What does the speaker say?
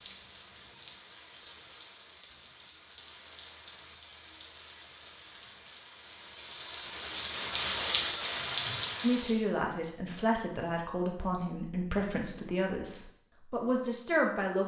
He too delighted, and flattered that I had called upon him in preference to the others, but was disturbed by